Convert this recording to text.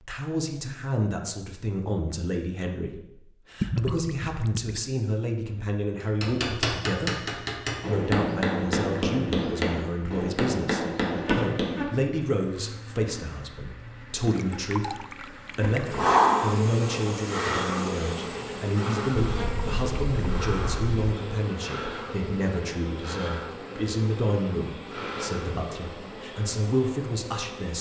How was he to hand that sort of thing on to Lady Henry? And because he happened to have seen her lady companion and Harry walking together, no doubt Mademoiselle Julie was one of her employees' business. Lady Rose faced her husband, told him the truth, and left him with no children of her own marriage. And in his belief, the husband had enjoyed so long companionship he had never truly deserved. "It's in the dining room," said the butler, and Sir Wilfrid was ushered there